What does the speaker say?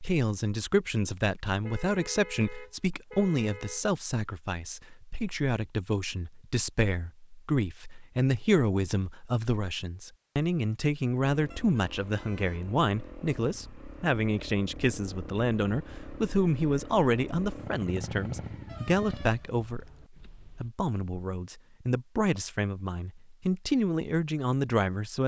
Tales and descriptions of that time, without exception, speak only of the self-sacrifice, patriotic devotion, despair, grief, and the heroism of the Russians. Dining and taking rather too much of the Hungarian wine, Nicholas, having exchanged kisses with the landowner, with whom he was already on the friendliest terms, galloped back over abominable roads in the brightest frame of mind, continually urging on the driver so